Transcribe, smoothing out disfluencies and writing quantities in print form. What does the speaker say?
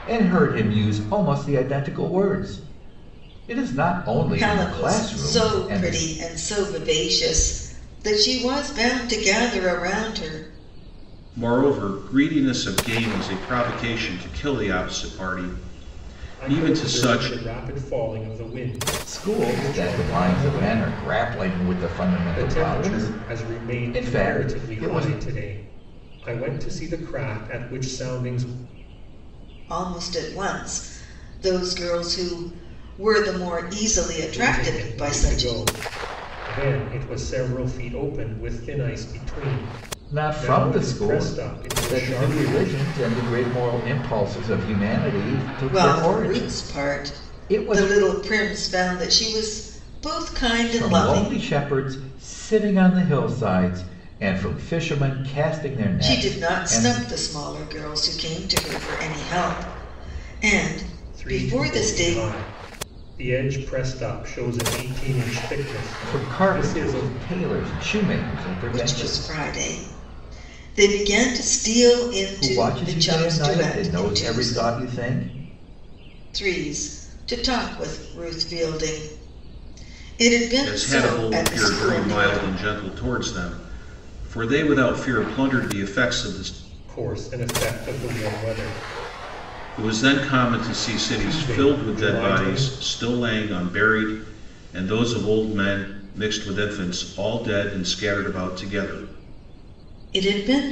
and heard him use almost the identical words. It is not only in the classroom. So pretty and so vivacious that she was bound to gather around her. Moreover, greediness of gain was a provocation to kill the opposite party, even to such the rapid falling of the wind. Schools that the minds of men are grappling with the fundamental problems has remained comparatively high today. I went to see the crack at which soundings. Almost at once, those girls who were the more easily attracted by such. Then it was several feet open with thin ice between. Not from the schools that the new religions and the great moral impulses of humanity took their origin. For Ruth's part, the little prince found that she was both kind and loving. From lonely shepherds sitting on the hillsides, and from fishermen casting their nets. She did not snub the smaller girls who came to her for any help. And before this day, the edge pressed up shows an 18-inch thickness. From carpenters and tailors and shoemakers at their benches. Which was Friday. They began to steal into the chum's duet and knows every thought you think. 3s to talk with Ruth Fielding. It had been as Hannibal appeared very mild and gentle towards them, for they without fear plundered the effects of this course and effect of the warm weather. It was then common to see cities filled with dead bodies, still laying unburied, and those of old men mixed with infants, all dead and scattered about together. It had been